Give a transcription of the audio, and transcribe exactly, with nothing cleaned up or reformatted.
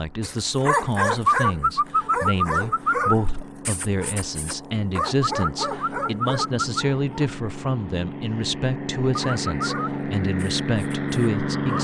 is the sole cause of things, namely, both of their essence and existence. It must necessarily differ from them in respect to its essence and in respect to its existence.